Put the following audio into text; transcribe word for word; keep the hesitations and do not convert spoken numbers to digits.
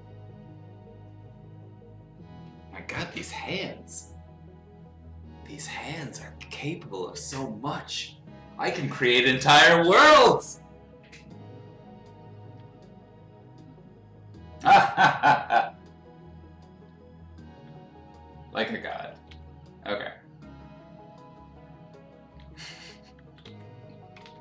My God, these hands. These hands are capable of so much. I can create entire worlds! Like a god. Okay.